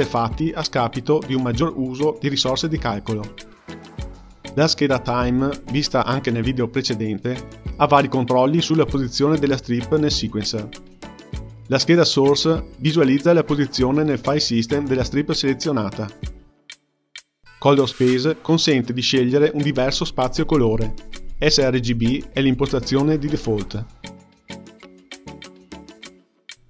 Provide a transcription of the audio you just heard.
fatti a scapito di un maggior uso di risorse di calcolo. La scheda time, vista anche nel video precedente, ha vari controlli sulla posizione della strip nel sequencer. La scheda source visualizza la posizione nel file system della strip selezionata. Color Space consente di scegliere un diverso spazio colore. sRGB è l'impostazione di default.